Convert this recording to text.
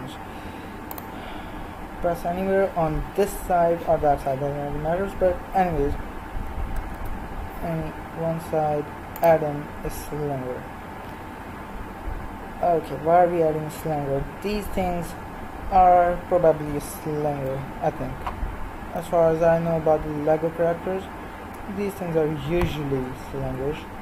press anywhere on this side or that side, doesn't really matter. But anyways, and one side add-in is Slinger. Okay, why are we adding Slinger? These things are probably a Slinger, I think. As far as I know about the Lego characters, these things are usually Slingers.